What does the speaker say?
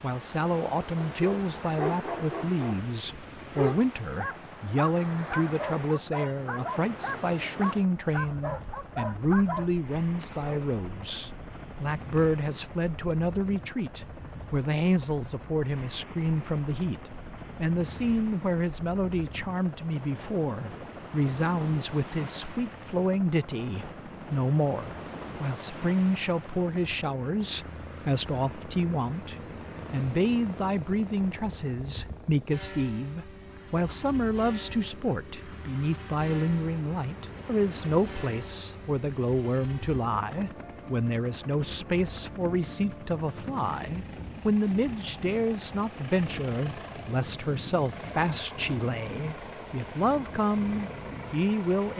while sallow autumn fills thy lap with leaves, or winter, yelling through the troublous air, affrights thy shrinking train, and rudely rends thy robes. Blackbird has fled to another retreat, where the hazels afford him a screen from the heat, and the scene where his melody charmed me before resounds with his sweet-flowing ditty no more, while spring shall pour his showers, as oft he wont, and bathe thy breathing tresses, meekest Eve, while summer loves to sport beneath thy lingering light. There is no place for the glowworm to lie, when there is no space for receipt of a fly, when the midge dares not venture, lest herself fast she lay. If love come, he will